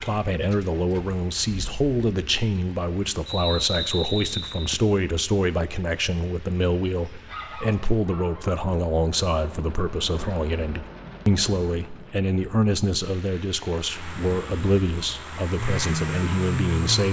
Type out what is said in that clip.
Bob had entered the lower room, seized hold of the chain by which the flour sacks were hoisted from story to story by connection with the mill wheel, and pulled the rope that hung alongside for the purpose of throwing it in. Slowly, and in the earnestness of their discourse, were oblivious of the presence of any human being save